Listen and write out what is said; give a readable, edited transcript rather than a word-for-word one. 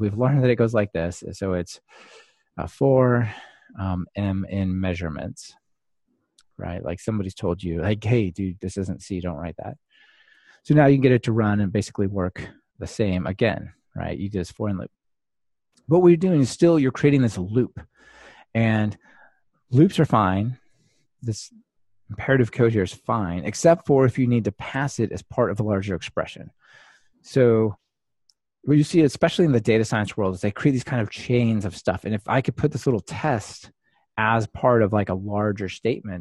we've learned that it goes like this. So it's 4 M in measurements, right? Like somebody's told you, like, hey, dude, this isn't C, don't write that. So now you can get it to run and basically work the same again, right? You do this for and loop. But what you're doing is still, you're creating this loop. And loops are fine. This imperative code here is fine, except for if you need to pass it as part of a larger expression. So what you see, especially in the data science world, is they create these kind of chains of stuff. And if I could put this little test as part of like a larger statement,